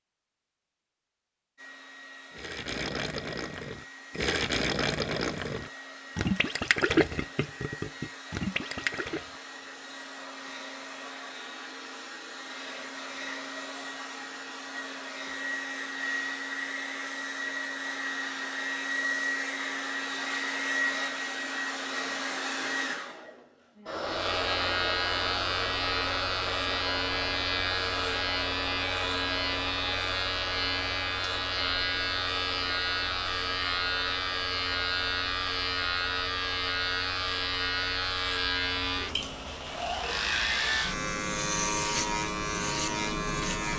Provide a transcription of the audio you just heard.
(no speech)